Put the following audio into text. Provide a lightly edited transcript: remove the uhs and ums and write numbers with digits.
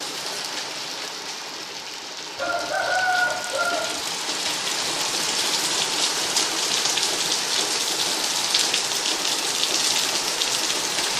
(no speech)